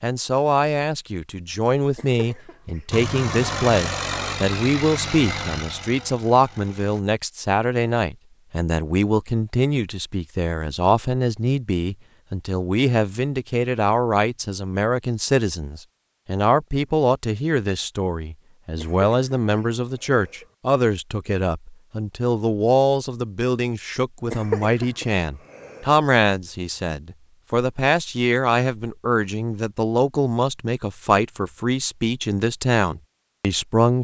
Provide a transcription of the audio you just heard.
And so I ask you to join with me in taking this pledge that we will speak on the streets of Lockmanville next Saturday night, and that we will continue to speak there as often as need be until we have vindicated our rights as American citizens. And our people ought to hear this story, as well as the members of the church. Others took it up until the walls of the building shook with a mighty chant. "Comrades," he said, "for the past year I have been urging that the local must make a fight for free speech in this town." He sprung